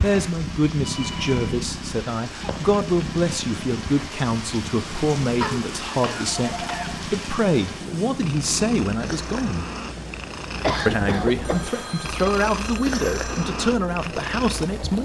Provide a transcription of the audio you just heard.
There's my good Mrs. Jervis, said I. God will bless you for your good counsel to a poor maiden that's hard beset. But pray, what did he say when I was gone? I got angry and threatened to throw her out of the window and to turn her out of the house the next morning.